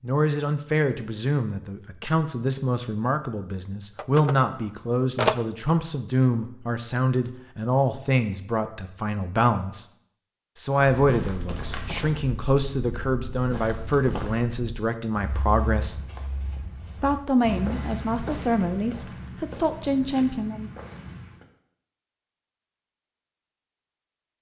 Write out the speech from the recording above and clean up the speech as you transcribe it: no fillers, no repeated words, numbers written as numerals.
Nor is it unfair to presume that the accounts of this most remarkable business will not be closed until the trumps of doom are sounded and all things brought to final balance. So I avoided their looks, shrinking close to the curbstone and by furtive glances directing my progress. That Domain, as master of ceremonies, had sought Jane Champion